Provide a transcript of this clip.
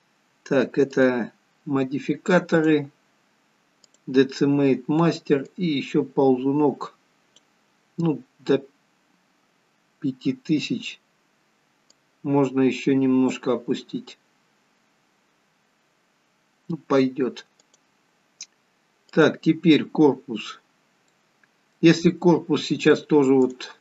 Так, это модификаторы, Decimate Master и еще ползунок, ну, до 5000 можно еще немножко опустить. Ну, пойдет. Так, теперь корпус. Если корпус сейчас тоже вот